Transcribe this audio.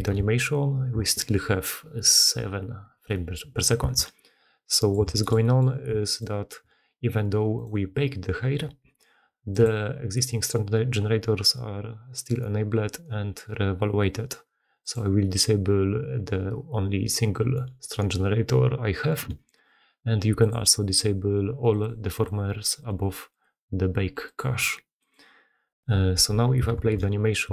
animation, we still have 7 frames per second. So what is going on is that even though we bake the hair, the existing standard generators are still enabled and re-evaluated. So I will disable the only single strand generator I have, and you can also disable all deformers above the bake cache. So now if I play the animation